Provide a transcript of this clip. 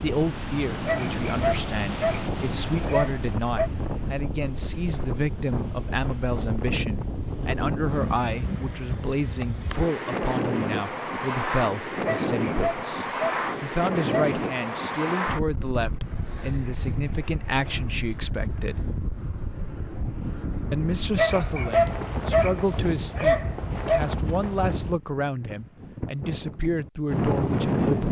The old fear, which we understand, that Sweetwater did not, had again seized the victim of Amabel's ambition, and under her eye, which was blazing full upon him now, it fell with steady purpose. He found his right hand stealing toward the left in the significant action she expected. Then Mr. Sutherland struggled to his feet, cast one last look around him, and disappeared through a door which had opened